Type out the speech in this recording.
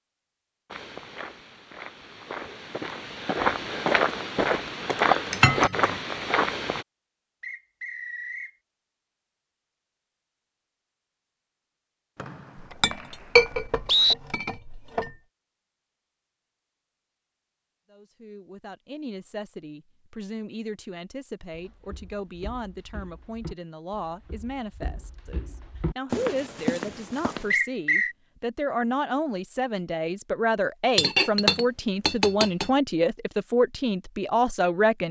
Those who, without any necessity, presume either to anticipate or to go beyond the term appointed in the law is manifest. Now who is there that does not perceive that there are not only 7 days, but rather 8, from the 14th to the 21st, if the 14th be also reckoned